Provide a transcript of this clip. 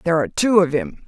There are 2 of him.